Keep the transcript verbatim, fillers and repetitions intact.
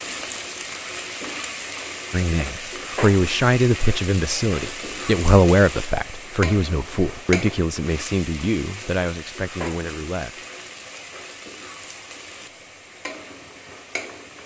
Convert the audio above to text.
Ling Ning, for he was shy to the pitch of imbecility, yet well aware of the fact, for he was no fool. Ridiculous it may seem to you that I was expecting to win at roulette.